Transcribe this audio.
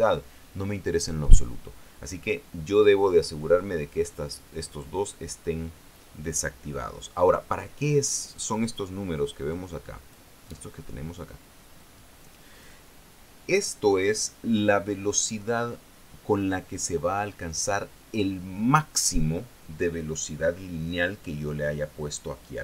no me interesa en lo absoluto. Así que yo debo de asegurarme de que estos dos estén desactivados. Ahora, ¿para qué son estos números que vemos acá? Estos que tenemos acá. Esto es la velocidad con la que se va a alcanzar el máximo de velocidad lineal que yo le haya puesto aquí